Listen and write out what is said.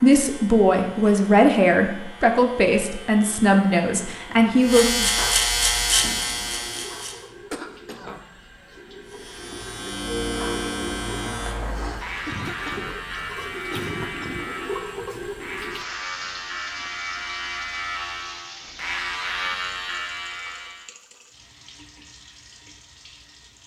This boy was red-haired, freckle-faced, and snub-nosed, and he looked...